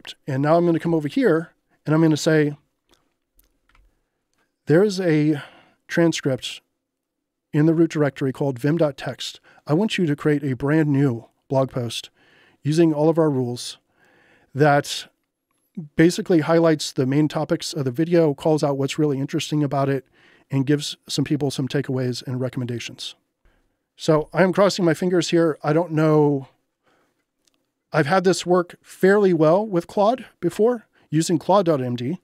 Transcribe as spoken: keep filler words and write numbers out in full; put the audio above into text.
And now I'm going to come over here and I'm going to say, there's a transcript in the root directory called vim.txt. I want you to create a brand new blog post using all of our rules that basically highlights the main topics of the video, calls out what's really interesting about it, and gives some people some takeaways and recommendations. So I'm crossing my fingers here. I don't know. I've had this work fairly well with Claude before using Claude dot M D.